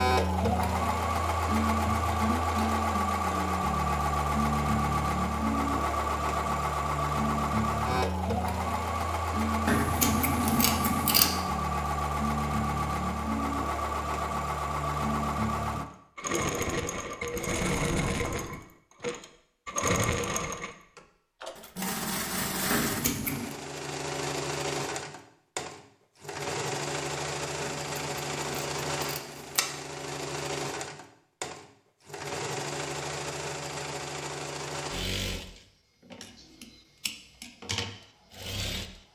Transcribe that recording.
(no speech)